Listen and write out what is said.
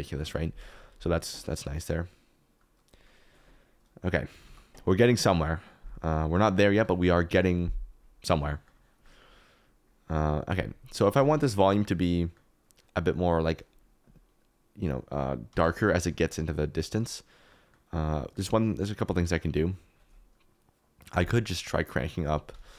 ridiculous, right? So that's nice there. Okay, we're getting somewhere. We're not there yet, but we are getting somewhere. Okay, so if I want this volume to be a bit more like, you know, darker as it gets into the distance, there's a couple things I can do. I could just try cranking up